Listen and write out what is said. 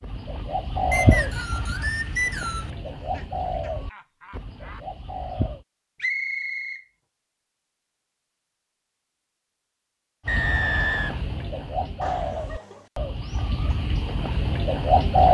(no speech)